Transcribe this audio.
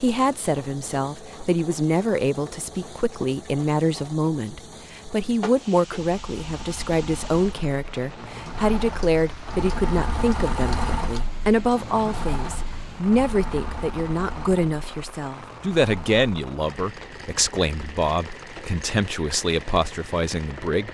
He had said of himself that he was never able to speak quickly in matters of moment, but he would more correctly have described his own character had he declared that he could not think of them quickly. And above all things, never think that you're not good enough yourself. "Do that again, you lubber," exclaimed Bob, contemptuously apostrophizing the brig.